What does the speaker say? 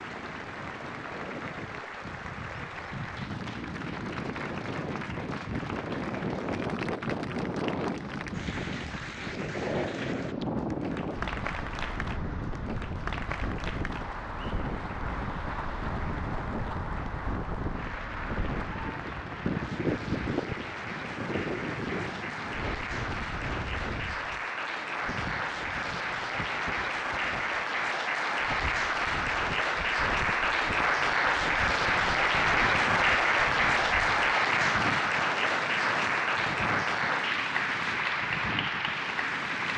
(no speech)